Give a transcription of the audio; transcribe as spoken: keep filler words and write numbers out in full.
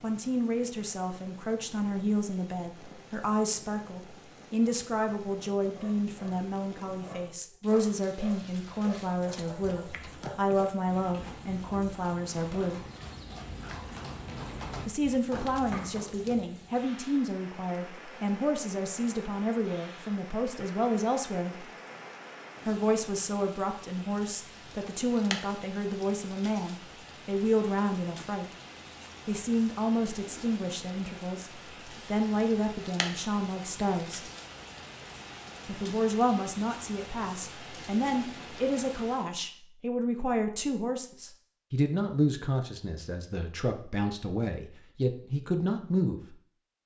Fantine raised herself and crouched on her heels in the bed. Her eyes sparkled. Indescribable joy beamed from that melancholy face. Roses are pink and cornflowers are blue. I love my love, and cornflowers are blue. The season for plowing is just beginning. Heavy teams are required, and horses are seized upon everywhere, from the post as well as elsewhere. Her voice was so abrupt and hoarse that the two women thought they heard the voice of a man. They wheeled round in affright. They seemed almost extinguished at intervals, then lighted up again and shone like stars. But the bourgeois must not see it pass, and then it is a calash. It would require two horses. He did not lose consciousness as the truck bounced away, yet he could not move.